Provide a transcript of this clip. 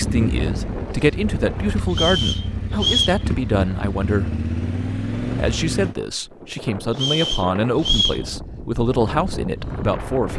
thing is to get into that beautiful garden. How is that to be done, I wonder? As she said this, she came suddenly upon an open place, with a little house in it about 4 feet